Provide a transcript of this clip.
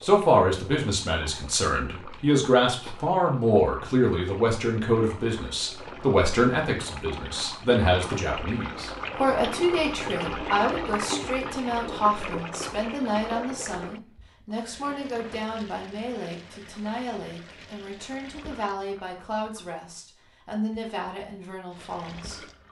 So far as the businessman is concerned, he has grasped far more clearly the Western code of business, the Western ethics of business, than has the Japanese. For a 2-day trip, I would go straight to Mount Hoffman, spend the night on the summit, next morning go down by May Lake to Tenaya Lake, and return to the valley by Cloud's Rest and the Nevada and Vernal Falls.